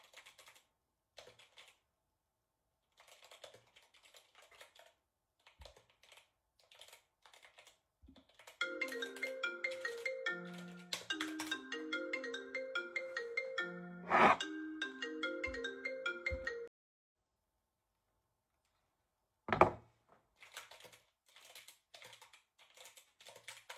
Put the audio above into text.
(no speech)